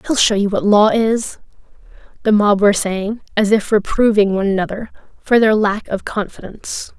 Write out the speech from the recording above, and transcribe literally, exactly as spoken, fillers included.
He'll show you what law is," the mob were saying, as if reproving one another for their lack of confidence.